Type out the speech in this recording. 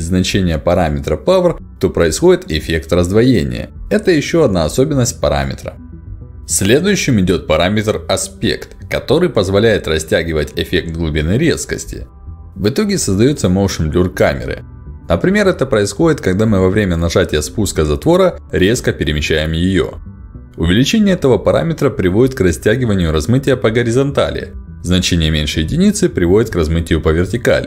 значение параметра power, то происходит эффект раздвоения. Это еще одна особенность параметра. Следующим идет параметр аспект, который позволяет растягивать эффект глубины резкости. В итоге создается motion blur камеры. Например, это происходит, когда мы во время нажатия спуска затвора резко перемещаем ее. Увеличение этого параметра приводит к растягиванию размытия по горизонтали. Значение меньше единицы приводит к размытию по вертикали.